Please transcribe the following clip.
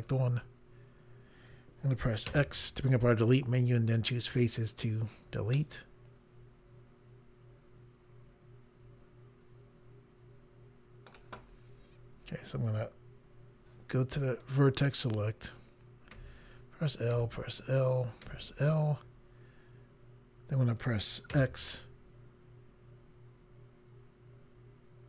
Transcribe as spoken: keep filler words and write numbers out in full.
The one. I'm going to press X to bring up our delete menu and then choose faces to delete. Okay, so I'm going to go to the vertex select. Press L, press L, press L. Then I'm going to press X.